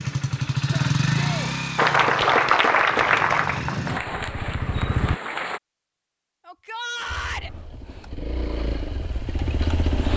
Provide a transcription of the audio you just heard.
Oh, God!